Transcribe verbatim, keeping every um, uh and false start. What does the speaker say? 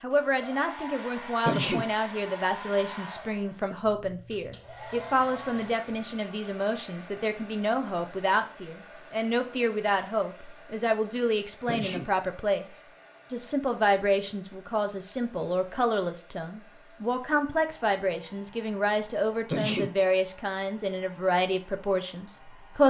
However, I do not think it worthwhile to point out here the vacillations springing from hope and fear. It follows from the definition of these emotions that there can be no hope without fear, and no fear without hope, as I will duly explain in the proper place. So simple vibrations will cause a simple or colorless tone, while complex vibrations giving rise to overtones of various kinds and in a variety of proportions, cause